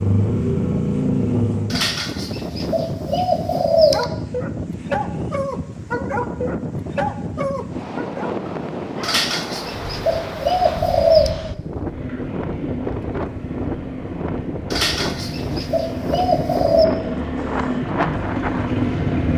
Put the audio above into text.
(no speech)